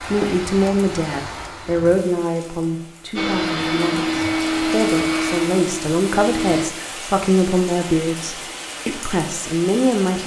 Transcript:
Neatly to mourn the dead, they rode nigh upon 2,000 knights, hauberks unlaced and uncovered heads plucking upon their beards, it pressed, and many a mighty